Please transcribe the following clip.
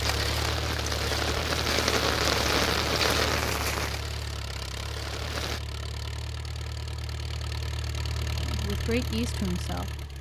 With great ease to himself,